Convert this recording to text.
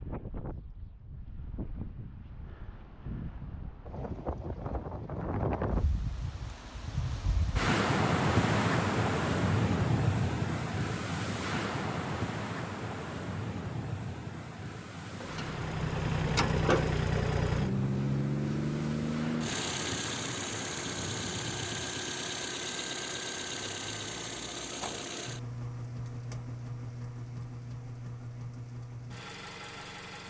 (no speech)